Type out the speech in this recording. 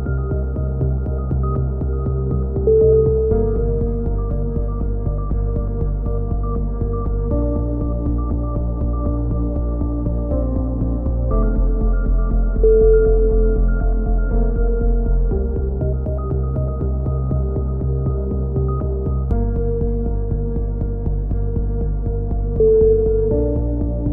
(no speech)